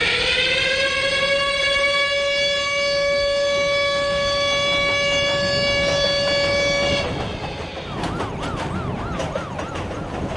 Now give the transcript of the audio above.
(no speech)